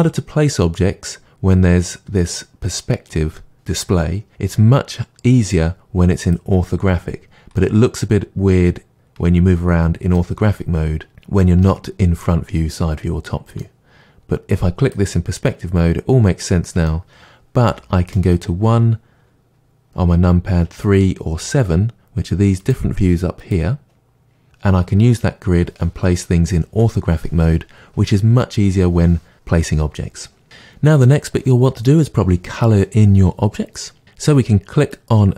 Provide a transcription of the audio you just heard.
harder to place objects when there's this perspective display. It's much easier when it's in orthographic, but it looks a bit weird when you move around in orthographic mode when you're not in front view, side view or top view. But if I click this in perspective mode, it all makes sense now. But I can go to 1 on my numpad, 3 or 7, which are these different views up here, and I can use that grid and place things in orthographic mode, which is much easier when placing objects. Now the next bit you'll want to do is probably color in your objects. So we can click on